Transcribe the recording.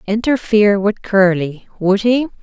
interfere with Curly, would he?